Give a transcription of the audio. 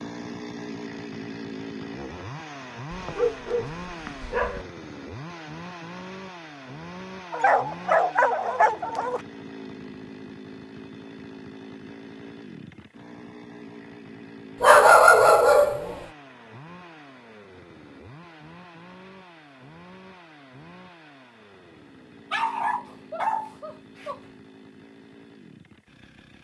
(no speech)